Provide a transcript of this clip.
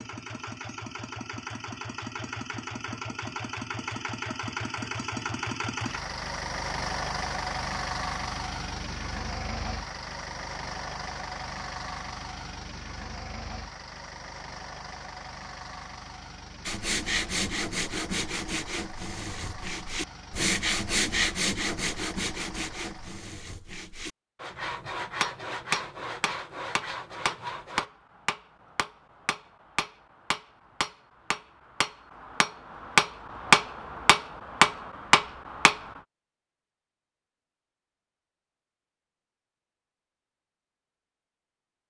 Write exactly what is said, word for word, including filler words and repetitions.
(no speech)